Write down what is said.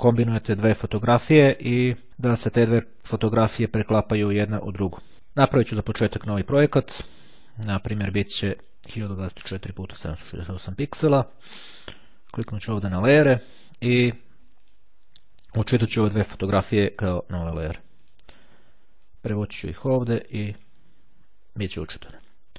kombinujete dve fotografije i da se te dve fotografije preklapaju jedna u drugu. Napravit ću za početak novi projekat, na primjer bit će 1024x768 piksela. Kliknut ću ovdje na layere i učitat ću ove dve fotografije kao nove layer. Prevući ću ih ovdje i bit će učitane.